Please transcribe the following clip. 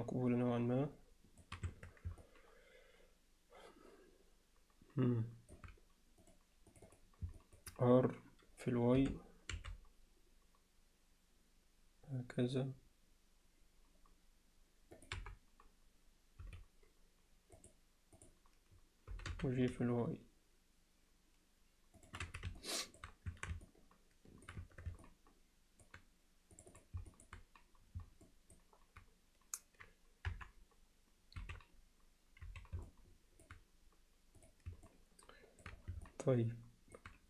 مقبولة نوعا ما. R في الواي هكذا. وجي في الواي. طيب